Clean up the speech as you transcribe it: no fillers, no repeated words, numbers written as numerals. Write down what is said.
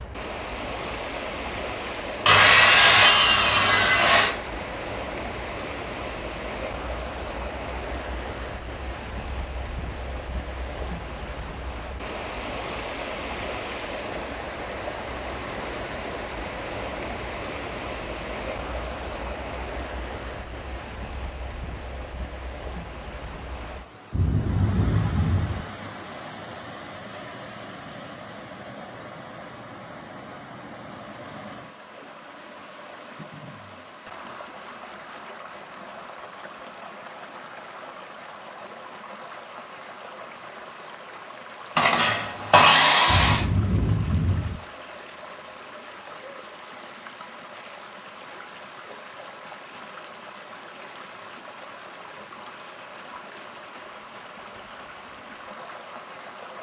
(no speech)